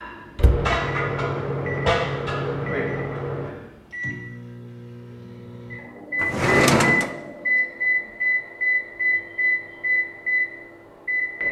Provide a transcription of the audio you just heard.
(no speech)